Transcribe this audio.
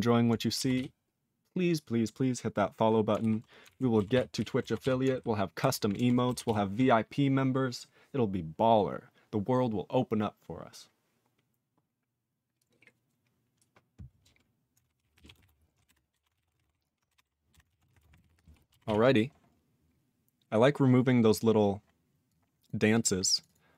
enjoying what you see, please hit that follow button. We will get to Twitch affiliate. We'll have custom emotes. We'll have VIP members. It'll be baller. The world will open up for us. Alrighty. I like removing those little dances